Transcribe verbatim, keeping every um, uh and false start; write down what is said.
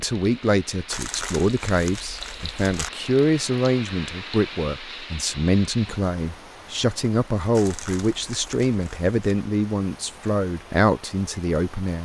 A week later to explore the caves, they found a curious arrangement of brickwork and cement and clay, shutting up a hole through which the stream had evidently once flowed out into the open air.